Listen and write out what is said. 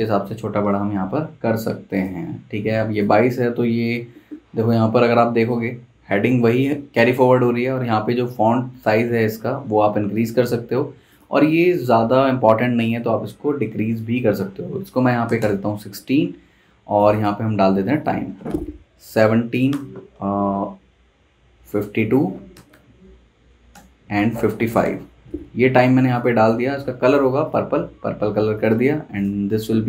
हिसाब से छोटा बड़ा हम यहाँ पर कर सकते हैं। ठीक है, अब ये 22 है तो ये देखो यहाँ पर अगर आप देखोगे हेडिंग वही है, कैरी फॉरवर्ड हो रही है, और यहाँ पे जो फॉन्ट साइज़ है इसका वो आप इंक्रीज़ कर सकते हो, और ये ज़्यादा इंपॉर्टेंट नहीं है तो आप इसको डिक्रीज़ भी कर सकते हो। इसको मैं यहाँ पे कर देता हूँ 16, और यहाँ पे हम डाल देते हैं टाइम 17:52 एंड 55। ये टाइम मैंने यहाँ पे डाल दिया। इसका कलर होगा पर्पल कलर कर दिया, एंड दिस विल